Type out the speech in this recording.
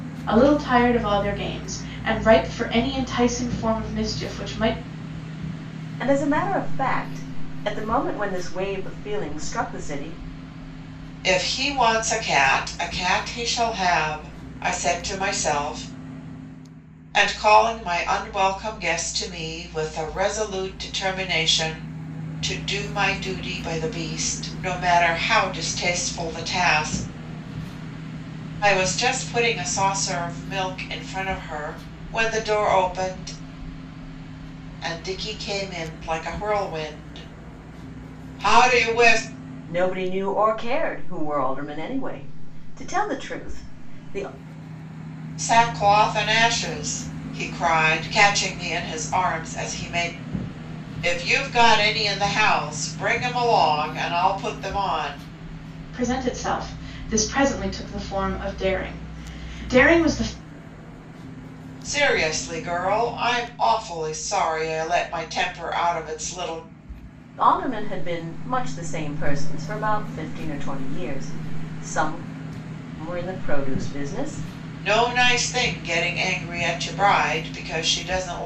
a little tired of all their games, and ripe for any enticing form of mischief which might... And as a matter of fact, at the moment when this wave of feeling struck the city, "If he wants a cat he shall have," I said to myself, and calling my unwelcome guest to me with a resolute determination to do my duty by the beast, no matter how distasteful the task, I was just putting a saucer of milk in front of her when the door opened and Dickie came in like a whirlwind. "How do you wish?" Nobody knew or cared who were aldermen anyway. To tell the truth, the "Sackcloth and ashes," he cried, catching me in his arms as he made, "if you've got any in the house, bring them along and I'll put them on." Present itself. This presently took the form of daring. Daring was the... "Seriously, girl, I'm awfully sorry I let my temper out of its little..." The aldermen had been much the same persons for about 15 or 20 years. Some were in the produce business. "No nice thing getting angry at your bride because she doesn't